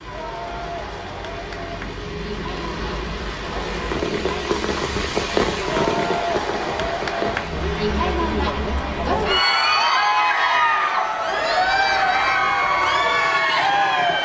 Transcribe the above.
(no speech)